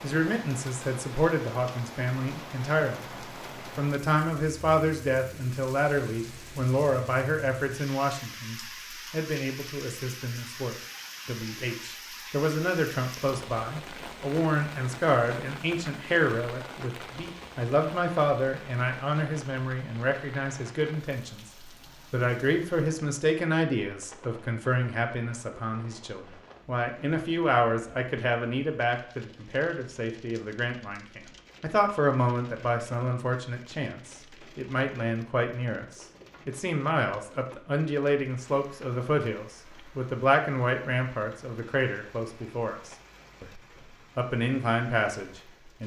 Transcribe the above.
His remittances had supported the Hawkins family entirely, from the time of his father's death until latterly, when Laura, by her efforts in Washington, had been able to assist in this work. W.H. There was another trunk close by, a worn and scarred and ancient hair relic with B. I loved my father, and I honor his memory and recognize his good intentions, but I grieve for his mistaken ideas of conferring happiness upon his children. Why, in a few hours I could have Anita back to the comparative safety of the Grantline camp. I thought for a moment that by some unfortunate chance it might land quite near us. It seemed miles up the undulating slopes of the foothills, with the black and white ramparts of the crater close before us. Up an inclined passage,